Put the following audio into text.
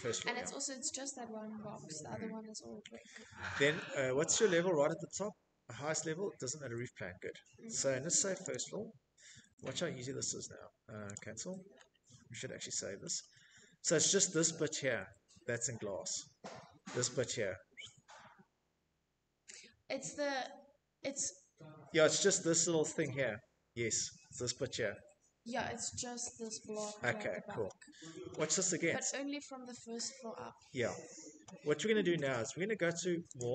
First floor, and it's just that one box. The other one is all brick. Then what's your level right at the top? Highest level, it doesn't matter, roof plan, good. So let's say first floor. Watch how easy this is now. Cancel. We should actually save this. So it's just this bit here that's in glass. This bit here. It's just this little thing here. Yes, it's this bit here. Yeah, it's just this block. Okay, cool. Watch this again. But only from the first floor up. Yeah. What we're going to do now is we're going to go to more.